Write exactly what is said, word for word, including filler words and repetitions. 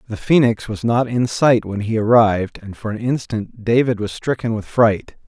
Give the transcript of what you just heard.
The phoenix was not in sight when he arrived, and for an instant David was stricken with fright.